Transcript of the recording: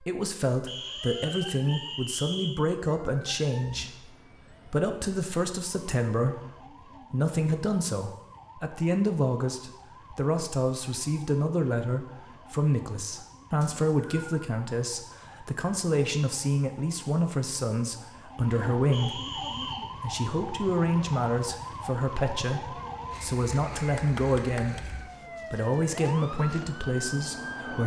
It was felt that everything would suddenly break up and change. But up to the 1st of September, nothing had done so. At the end of August, the Rostovs received another letter from Nicholas. Transfer would give the Countess the consolation of seeing at least one of her sons under her wing, and she hoped to arrange matters for her Petya so as not to let him go again, but always get him appointed to places